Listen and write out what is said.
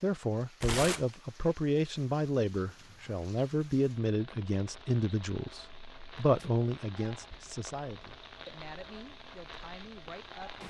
Therefore, the right of appropriation by labor shall never be admitted against individuals, but only against society. Get mad at me, you'll tie me right up